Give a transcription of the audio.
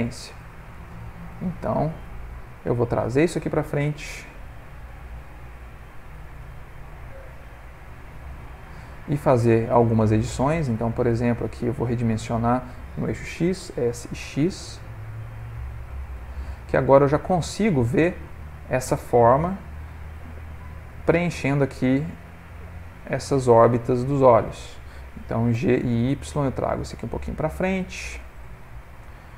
Então, eu vou trazer isso aqui para frente e fazer algumas edições. Então, por exemplo, aqui eu vou redimensionar no eixo X, S e X, que agora eu já consigo ver essa forma preenchendo aqui essas órbitas dos olhos. Então, G e Y eu trago isso aqui um pouquinho para frente.